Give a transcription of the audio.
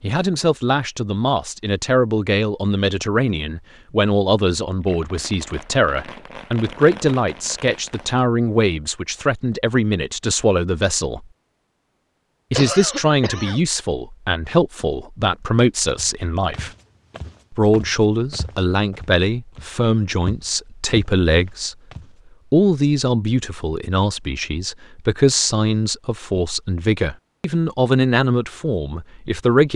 He had himself lashed to the mast in a terrible gale on the Mediterranean, when all others on board were seized with terror, and with great delight sketched the towering waves which threatened every minute to swallow the vessel. It is this trying to be useful and helpful that promotes us in life. Broad shoulders, a lank belly, firm joints, taper legs. All these are beautiful in our species because signs of force and vigor, even of an inanimate form, if the regular